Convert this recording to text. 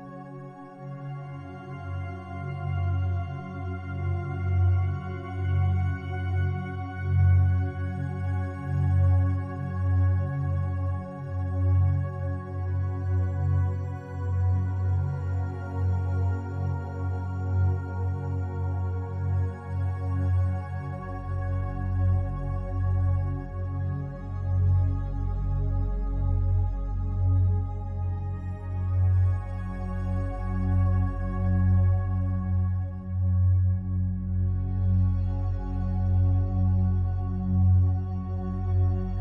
(no speech)